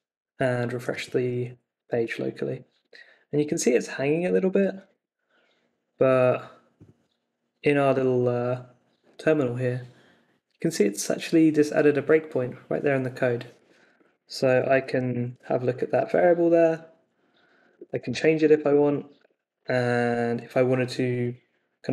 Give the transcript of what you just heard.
and refresh the page locally. And you can see it's hanging a little bit, but in our little terminal here, you can see it's actually just added a breakpoint right there in the code. So I can have a look at that variable there. I can change it if I want, and if I wanted to